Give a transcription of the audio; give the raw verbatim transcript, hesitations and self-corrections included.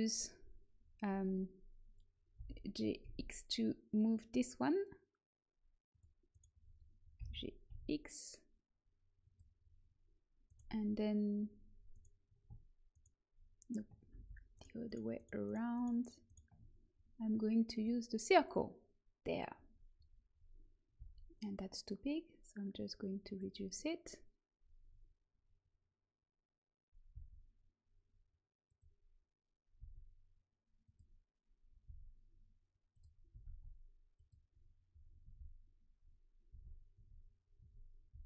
use um, G X to move this one. G X. And then nope, the other way around. I'm going to use the circle there. And that's too big, so I'm just going to reduce it.